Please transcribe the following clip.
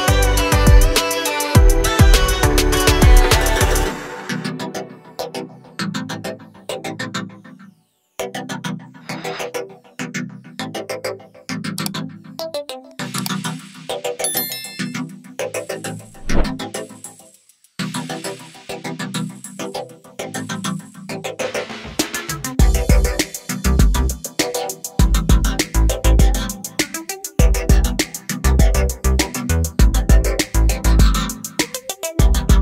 (no speech)